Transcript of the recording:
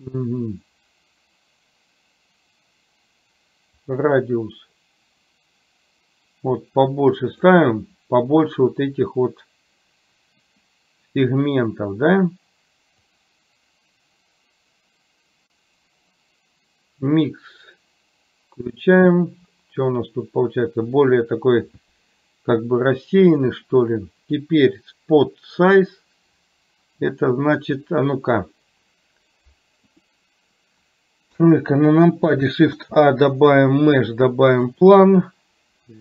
Радиус. Вот побольше ставим, побольше вот этих вот сегментов, да? Микс включаем. Что у нас тут получается? Более такой, как бы рассеянный, что ли. Теперь spot size. Это значит, а ну-ка. На нампаде Shift-A добавим mesh, добавим план.